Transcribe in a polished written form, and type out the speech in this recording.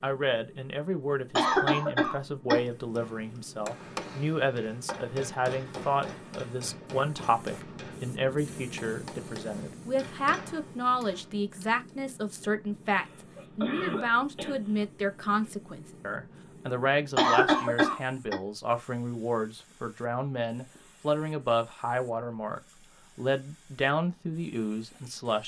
I read, in every word of his plain, impressive way of delivering himself, new evidence of his having thought of this one topic in every feature it presented. We have had to acknowledge the exactness of certain facts, and we are bound to admit their consequences. And the rags of last year's handbills offering rewards for drowned men fluttering above high water mark led down through the ooze and slush